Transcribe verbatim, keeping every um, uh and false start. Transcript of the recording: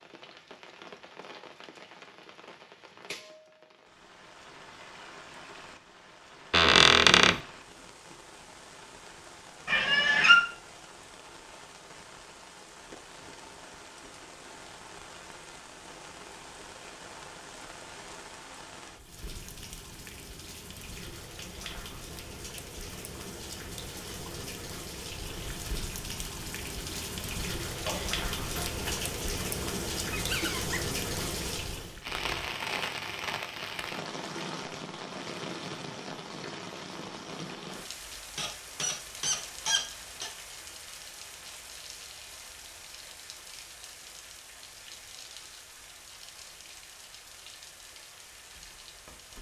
(no speech)